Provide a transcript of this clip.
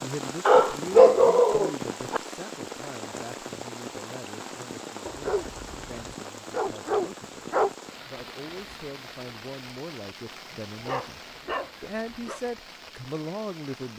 He had looked really through the book several times after he knew the letters and the keywords, fancying himself capable, but always failed to find one more like it than another. And he said, "Come along, little